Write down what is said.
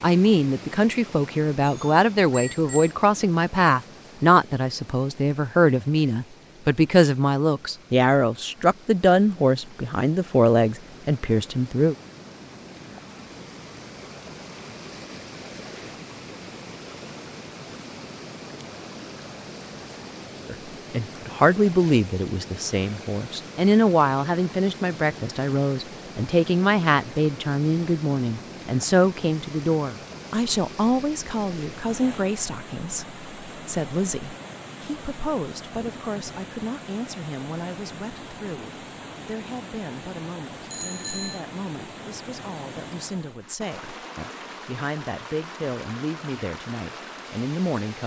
I mean that the country folk hereabout go out of their way to avoid crossing my path. Not that I suppose they ever heard of Mina, but because of my looks." The arrow struck the dun horse behind the forelegs and pierced him through. And could hardly believe that it was the same horse. And in a while, having finished my breakfast, I rose, and taking my hat, bade Charmian good morning, and so came to the door. "I shall always call you Cousin Greystockings," said Lizzie. He proposed, but of course I could not answer him when I was wet through. There had been but a moment, and in that moment this was all that Lucinda would say. "Behind that big hill, and leave me there tonight, and in the morning come